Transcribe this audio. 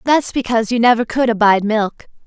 That's because you never could abide milk.